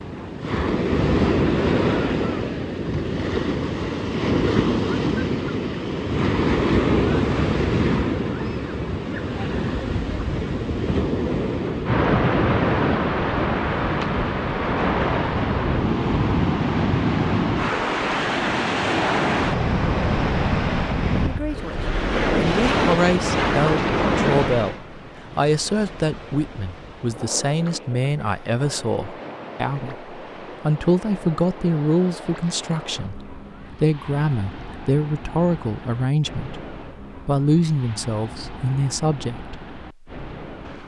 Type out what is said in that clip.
Horace L. Traubel. I assert that Whitman was the sanest man I ever saw. Howdy. Until they forgot their rules for construction, their grammar, their rhetorical arrangement, by losing themselves in their subject.